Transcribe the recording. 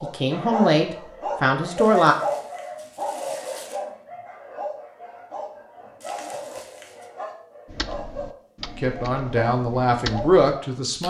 He came home late, found his door locked. Kept on down the Laughing Brook to the Smiling